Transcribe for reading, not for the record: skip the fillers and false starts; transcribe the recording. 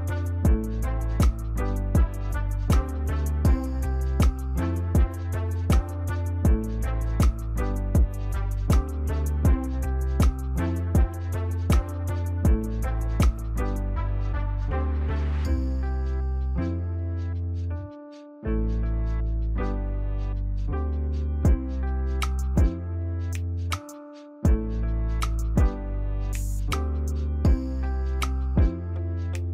(no speech)